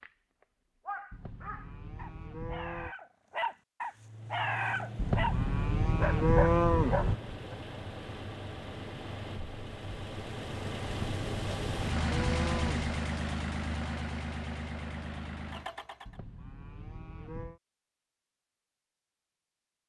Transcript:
(no speech)